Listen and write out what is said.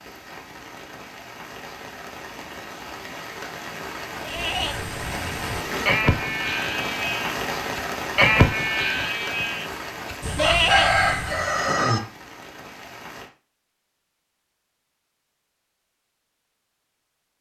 (no speech)